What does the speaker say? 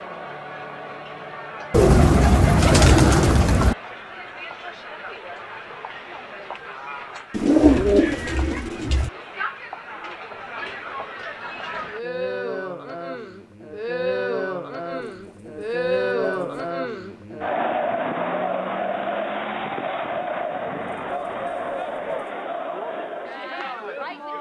(no speech)